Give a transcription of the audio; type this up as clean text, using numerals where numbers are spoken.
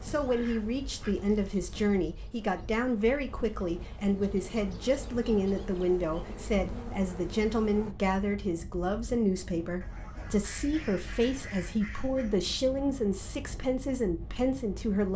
So when he reached the end of his journey, he got down very quickly, and with his head just looking in at the window, said, as the gentleman gathered his gloves and newspaper, "To see her face as he poured the shillings and sixpences and pence into her